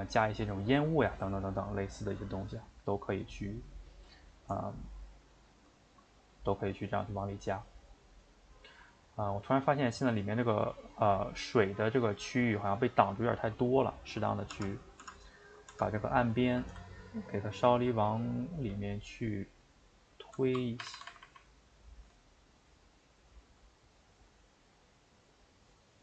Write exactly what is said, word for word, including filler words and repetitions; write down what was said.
加一些这种烟雾呀等等等等类似的一些东西啊，都可以去啊、嗯，都可以去这样去往里加。啊、呃，我突然发现现在里面这个呃水的这个区域好像被挡住有点太多了，适当的去把这个岸边给它稍微往里面去推一些。